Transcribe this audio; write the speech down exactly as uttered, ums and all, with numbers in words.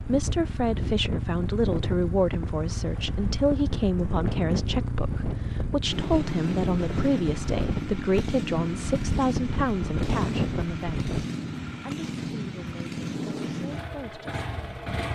Mister Fred Fisher found little to reward him for his search until he came upon Kara's checkbook, which told him that on the previous day the Greek had drawn six thousand pounds in cash from the bank.